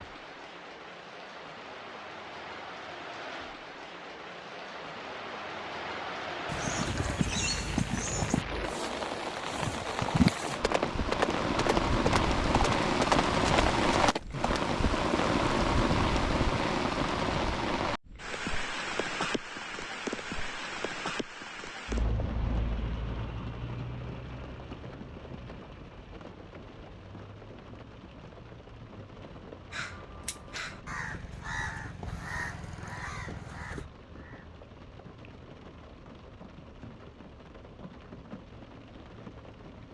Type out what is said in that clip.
(no speech)